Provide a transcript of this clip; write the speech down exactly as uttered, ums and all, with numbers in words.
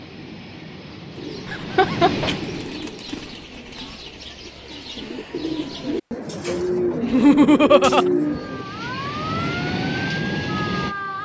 (no speech)